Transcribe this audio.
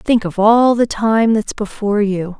Think of all the time that's before you.